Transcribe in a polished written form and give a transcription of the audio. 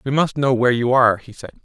"We must know where you are," he said.